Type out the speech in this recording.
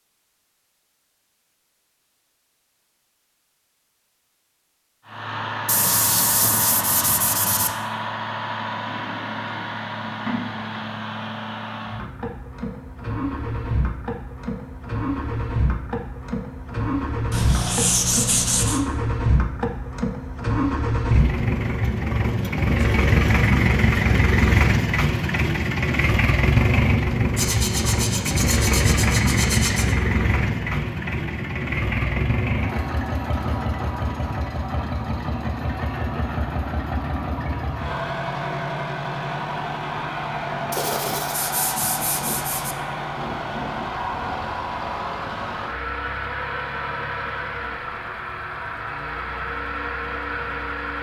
(no speech)